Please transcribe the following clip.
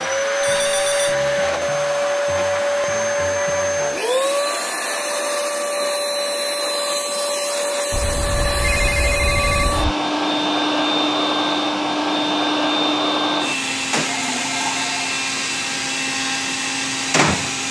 (no speech)